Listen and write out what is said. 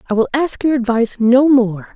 I will ask your advice no more.